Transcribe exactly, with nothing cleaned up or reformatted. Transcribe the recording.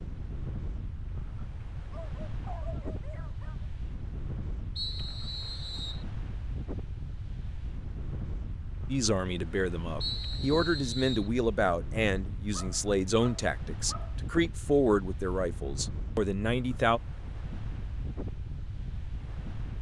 His army to bear them up. He ordered his men to wheel about and, using Slade's own tactics, to creep forward with their rifles. More than ninety thousand